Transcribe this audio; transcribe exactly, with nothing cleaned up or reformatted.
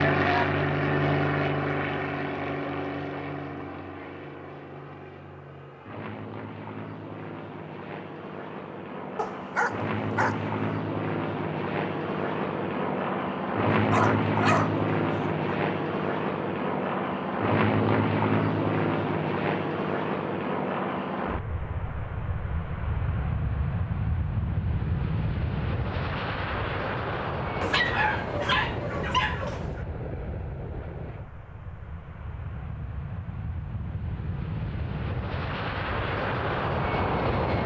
(no speech)